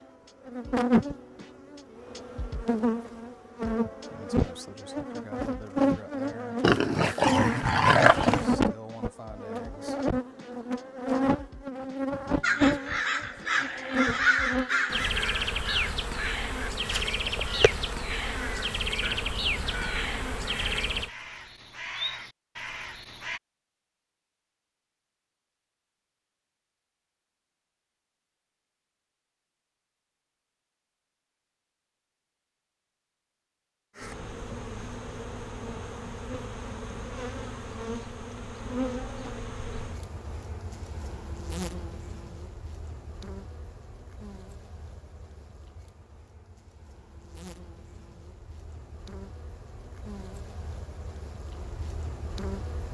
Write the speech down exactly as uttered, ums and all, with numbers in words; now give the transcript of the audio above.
So just forgot that they're right there. Still want to find eggs.